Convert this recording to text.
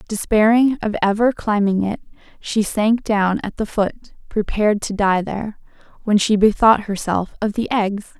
Despairing of ever climbing it, she sank down at the foot, prepared to die there, when she bethought herself of the eggs